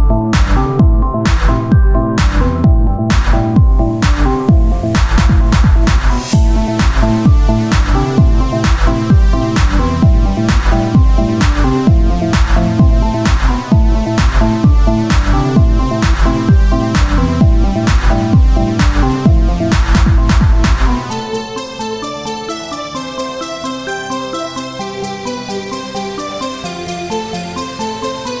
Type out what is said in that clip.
(no speech)